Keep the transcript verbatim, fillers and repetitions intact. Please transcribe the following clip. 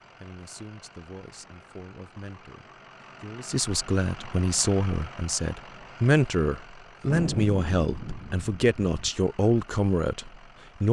having assumed the voice and form of Mentor. Ulysses was glad when he saw her and said, "Mentor, lend me your help, and forget not your old comrade,